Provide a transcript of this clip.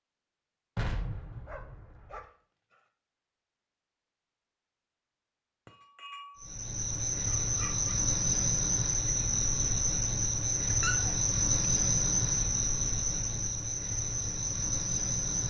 (no speech)